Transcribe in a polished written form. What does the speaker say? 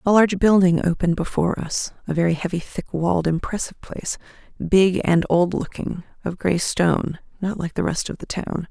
A large building opened before us, a very heavy, thick-walled, impressive place, big and old-looking, of gray stone, not like the rest of the town.